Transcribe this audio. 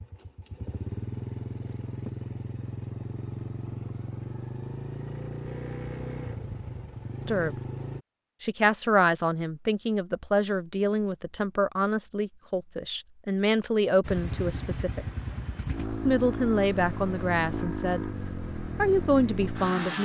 Disturbed, she cast her eyes on him, thinking of the pleasure of dealing with a temper honestly coltish and manfully open to a specific. Middleton lay back on the grass and said, "Are you going to be fond of